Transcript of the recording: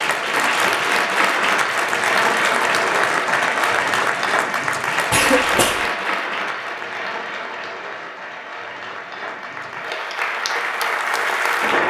(no speech)